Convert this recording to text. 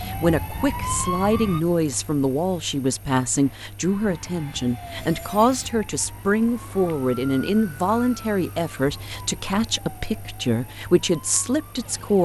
when a quick sliding noise from the wall she was passing drew her attention and caused her to spring forward in an involuntary effort to catch a picture which had slipped its cord